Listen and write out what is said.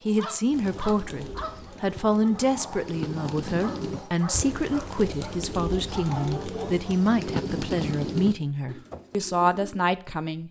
He had seen her portrait, had fallen desperately in love with her, and secretly quitted his father's kingdom that he might have the pleasure of meeting her. He saw this night coming,